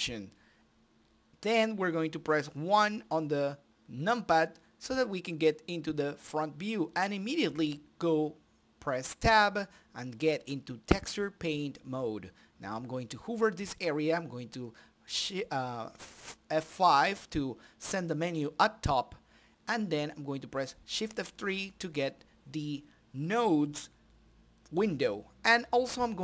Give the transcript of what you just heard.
Then we're going to press 1 on the numpad so that we can get into the front view, and immediately go press tab and get into texture paint mode. Now I'm going to hover this area. I'm going to F5 to send the menu at top, and then I'm going to press Shift F3 to get the nodes window, and also I'm going